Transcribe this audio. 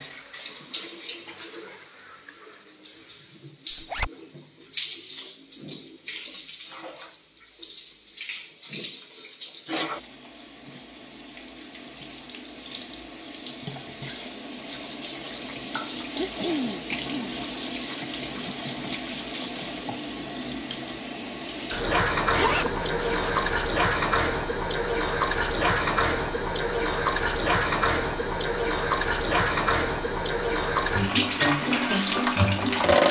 (no speech)